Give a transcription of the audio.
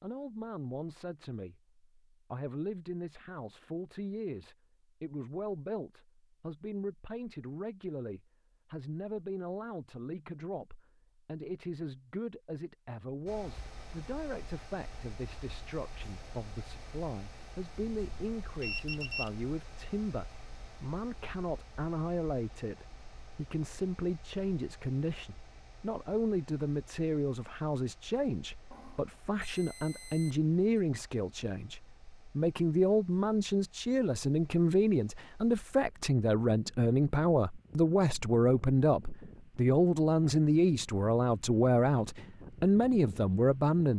An old man once said to me, "I have lived in this house 40 years. It was well built, has been repainted regularly, has never been allowed to leak a drop, and it is as good as it ever was." The direct effect of this destruction of the supply has been the increase in the value of timber. Man cannot annihilate it. He can simply change its condition. Not only do the materials of houses change, but fashion and engineering skill change, making the old mansions cheerless and inconvenient and affecting their rent-earning power. The West were opened up, the old lands in the East were allowed to wear out, and many of them were abandoned.